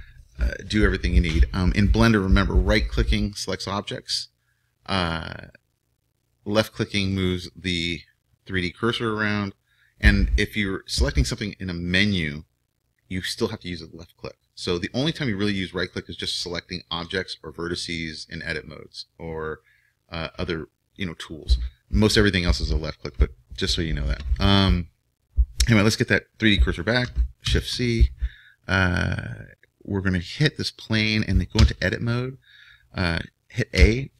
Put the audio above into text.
do everything you need. In Blender, remember, right-clicking selects objects. Left-clicking moves the 3D cursor around. And if you're selecting something in a menu, you still have to use a left-click. So the only time you really use right-click is just selecting objects or vertices in edit modes or other tools. Most everything else is a left-click, but just so you know that. Anyway, let's get that 3D cursor back. Shift-C. We're going to hit this plane and go into edit mode. Hit A